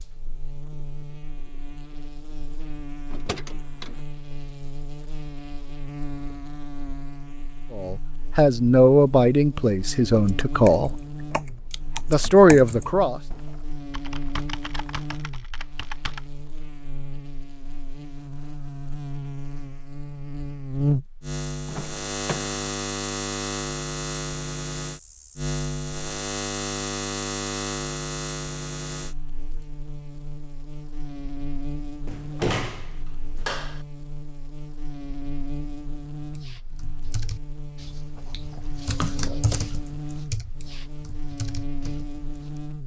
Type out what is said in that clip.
All has no abiding place his own to call. The story of the cross.